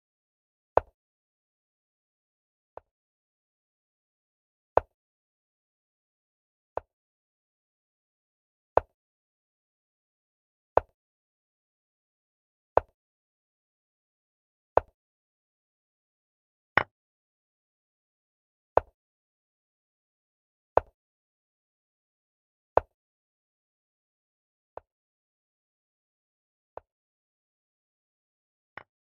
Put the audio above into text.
(no speech)